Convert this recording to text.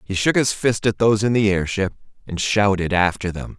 He shook his fist at those in the airship and shouted after them.